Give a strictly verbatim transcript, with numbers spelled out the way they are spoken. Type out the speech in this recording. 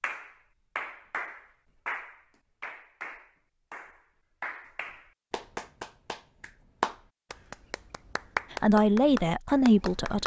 And I lay there unable to utter